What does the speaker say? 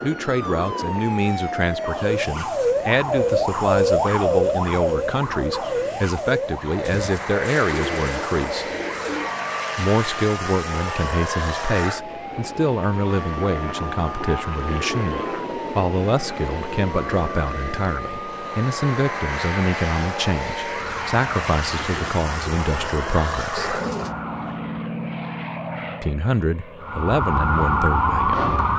New trade routes and new means of transportation add to the supplies available in the older countries as effectively as if their areas were increased. More skilled workmen can hasten his pace and still earn a living wage in competition with the machine, while the less skilled can but drop out entirely, innocent victims of an economic change, sacrifices to the cause of industrial progress. 1800, 11 1/3 million.